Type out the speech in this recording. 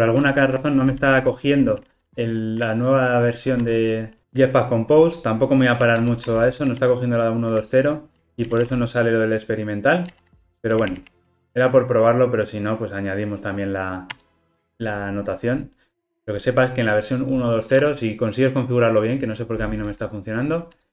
Por alguna razón no me estaba cogiendo la nueva versión de Jetpack Compose. Tampoco me voy a parar mucho a eso, no está cogiendo la 1.2.0 y por eso no sale lo del experimental. Pero bueno, era por probarlo, pero si no, pues añadimos también la anotación. Lo que sepas es que en la versión 1.2.0, si consigues configurarlo bien, que no sé por qué a mí no me está funcionando,